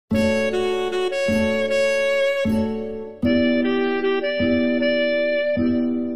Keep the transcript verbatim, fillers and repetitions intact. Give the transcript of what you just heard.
(no speech)